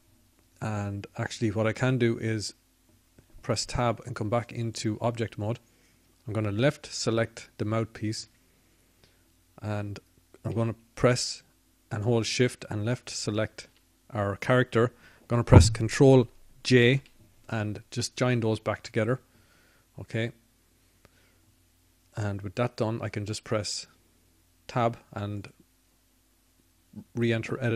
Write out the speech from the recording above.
And actually what I can do is press tab and come back into object mode. I'm going to left select the mouthpiece, and I'm going to press and hold shift and left select our character. I'm going to press Control J and just join those back together. Okay. And with that done, I can just press tab and re-enter edit